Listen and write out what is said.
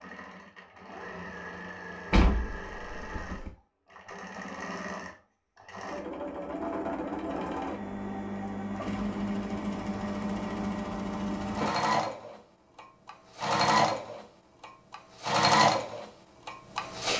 (no speech)